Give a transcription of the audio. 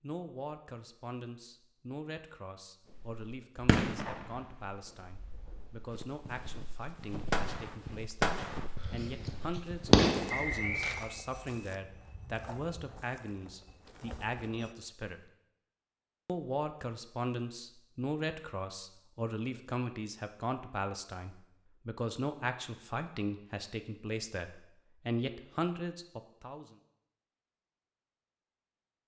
No war correspondents, no Red Cross or relief companies have gone to Palestine because no actual fighting has taken place there, and yet hundreds of thousands are suffering there that worst of agonies, the agony of the spirit. No war correspondents, no Red Cross or relief committees have gone to Palestine because no actual fighting has taken place there, and yet hundreds of thousands